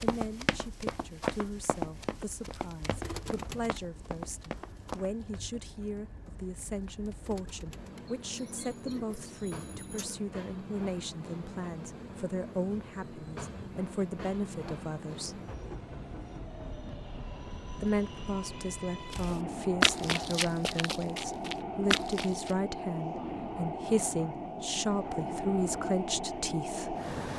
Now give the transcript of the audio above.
And then she pictured to herself the surprise, the pleasure of Thurston, when he should hear of the ascension of Fortune, which should set them both free to pursue their inclinations and plans for their own happiness and for the benefit of others. The man clasped his left arm fiercely around her waist, lifted his right hand, and hissing sharply through his clenched teeth,